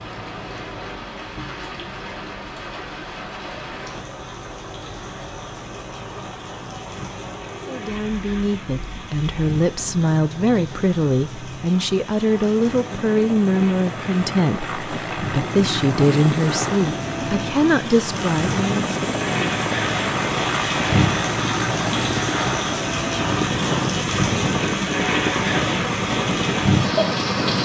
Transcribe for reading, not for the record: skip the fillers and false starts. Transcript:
Down beneath it, and her lips smiled very prettily, and she uttered a little purring murmur of content, but this she did in her sleep. I cannot describe how it